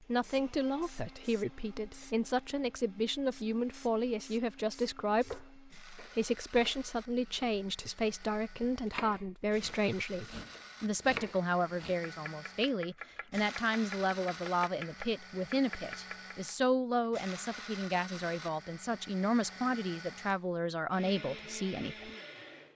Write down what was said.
"Nothing to laugh at," he repeated, "in such an exhibition of human folly as you have just described?" His expression suddenly changed, his face darkened and hardened very strangely. The spectacle, however, varies almost daily, and at times the level of the lava in the pit within a pit is so low and the suffocating gases are evolved in such enormous quantities that travellers are unable to see anything.